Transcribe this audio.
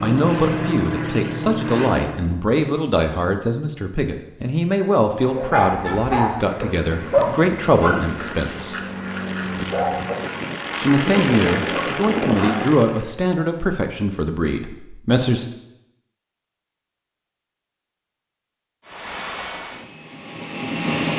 I know but few that take such delight in brave little diehards as Mr. Pigott, and he may well feel proud of the lot he has got together at great trouble and expense. In the same year, the Joint Committee drew up a standard of perfection for the breed. Messrs.